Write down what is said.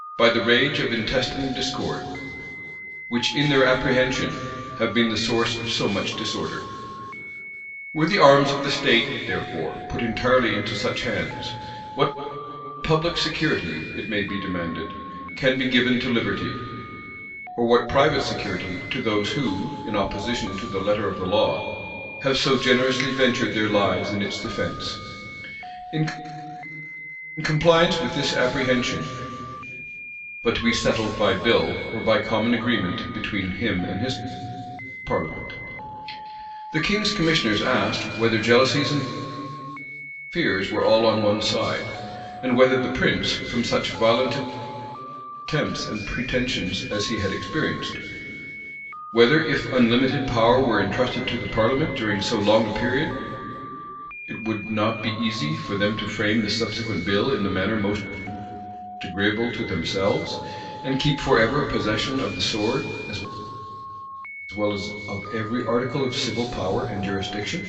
by the rage of intestine discord, which in their apprehension have been the source of so much disorder. Were the arms of the state, therefore, put entirely into such hands, what public security, it may be demanded, can be given to liberty? Or what private security to those who, in opposition to the letter of the law, have so generously ventured their lives in its defence? In compliance with this apprehension, but to be settled by bill or by common agreement between him and his Parliament, the King's Commissioners asked whether jealousies and fears were all on one side, and whether the Prince, from such violent attempts and pretensions as he had experienced, whether, if unlimited power were entrusted to the Parliament during so long a period, it would not be easy for them to frame the subsequent bill in the manner most agreeable to themselves, and keep forever possession of the sword, as well as of every article of civil power and jurisdiction?